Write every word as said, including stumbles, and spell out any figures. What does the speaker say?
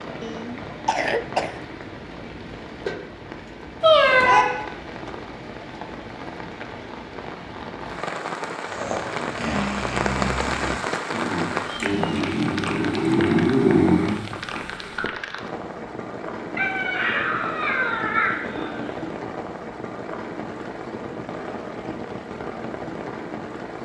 (no speech)